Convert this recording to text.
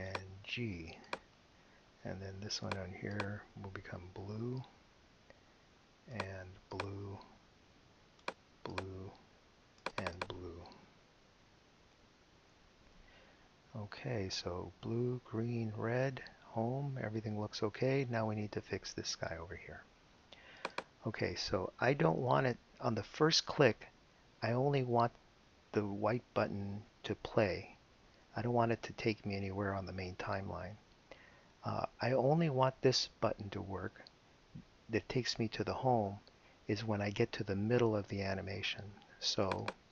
and G. And then this one down here will become blue, and blue, blue, and blue. Okay, so blue, green, red, home, everything looks okay. Now we need to fix this guy over here. Okay, so I don't want it, on the first click, I only want the white button to play. I don't want it to take me anywhere on the main timeline. I only want this button to work that takes me to the home is when I get to the middle of the animation. So